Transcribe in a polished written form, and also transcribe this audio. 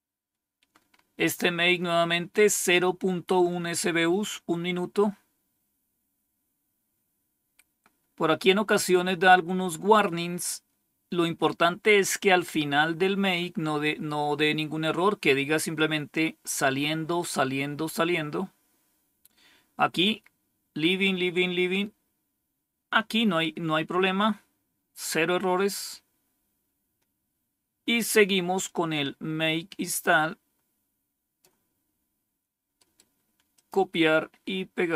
Este make nuevamente 0.1 SBUs, 1 minuto. Por aquí en ocasiones da algunos warnings. Lo importante es que al final del make no dé ningún error, que diga simplemente saliendo, saliendo, saliendo. Aquí, leaving, leaving, leaving. Aquí no hay problema. 0 errores. Y seguimos con el make install. Copiar y pegar.